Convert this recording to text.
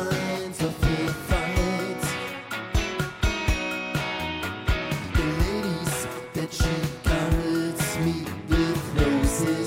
(no speech)